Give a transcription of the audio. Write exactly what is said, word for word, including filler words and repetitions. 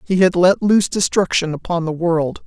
He had let loose destruction upon the world.